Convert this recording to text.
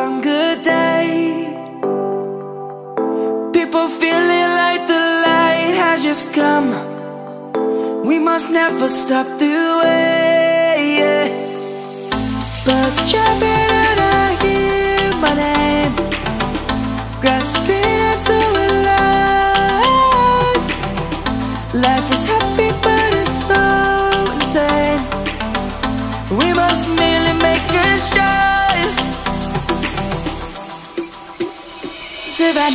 On good day, people feeling like the light has just come. We must never stop the way, yeah. Birds jumping and I hear my name, grasping into a life. Life is happy but it's so insane. We must merely make a start. Savannah.